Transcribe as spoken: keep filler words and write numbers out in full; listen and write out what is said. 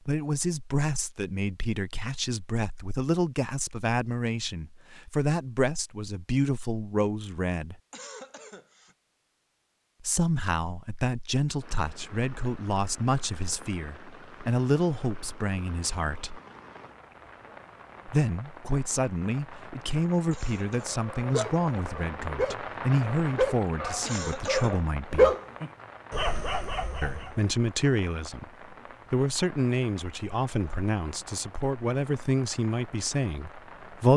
But it was his breast that made Peter catch his breath with a little gasp of admiration, for that breast was a beautiful rose red. Somehow, at that gentle touch, Redcoat lost much of his fear, and a little hope sprang in his heart. Then, quite suddenly, it came over Peter that something was wrong with Redcoat, and he hurried forward to see what the trouble might be. Into materialism. There were certain names which he often pronounced to support whatever things he might be saying.